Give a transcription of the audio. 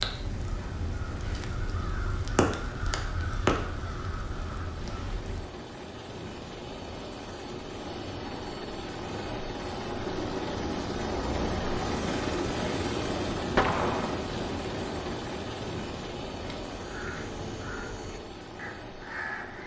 (no speech)